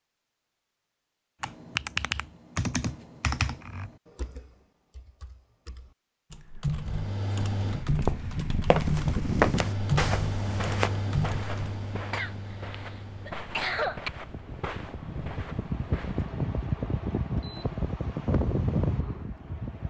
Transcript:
(no speech)